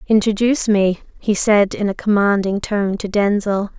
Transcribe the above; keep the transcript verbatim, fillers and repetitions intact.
"Introduce me," he said in a commanding tone to Denzel.